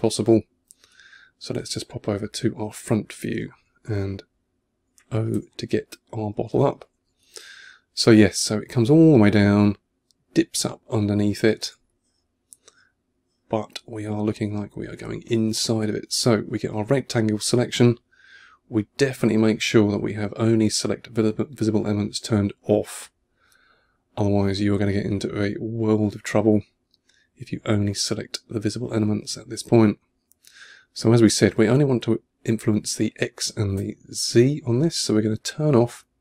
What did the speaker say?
possible. So let's just pop over to our front view and O to get our bottle up. So yes, so it comes all the way down, dips up underneath it, but we are looking like we are going inside of it. So we get our rectangle selection. We definitely make sure that we have only select visible elements turned off. Otherwise you are going to get into a world of trouble if you only select the visible elements at this point. So as we said, we only want to influence the X and the Z on this, so we're going to turn off